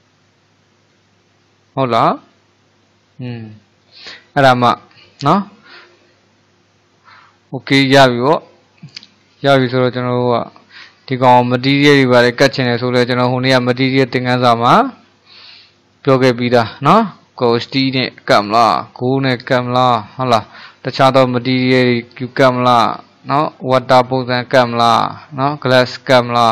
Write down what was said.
ဟုတ်လားအဲ့ဒါမှနော် okay ရပြီပေါ့ရပြီဆိုတော့ကျွန်တော်တို့ကဒီကောင် material တွေပါလေကတ်ချင်တယ်ဆိုလဲကျွန်တော်ဟိုနေ့က material သင်ခန်းစာမှာပြောခဲ့ပြီးသားနော် cost နဲ့ကတ်မလား go နဲ့ကတ်မလားဟုတ်လားတခြားသော material တွေကတ်မလားနော် water ပုံစံကတ်မလားနော် glass ကတ်မလား